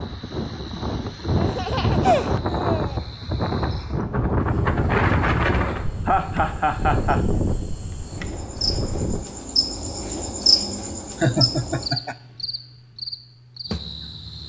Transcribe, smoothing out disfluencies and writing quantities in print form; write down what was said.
Ha ha ha ha ha.